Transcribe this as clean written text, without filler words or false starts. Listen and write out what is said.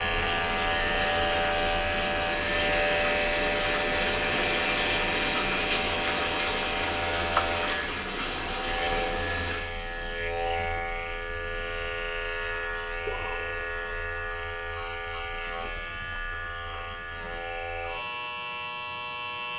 (no speech)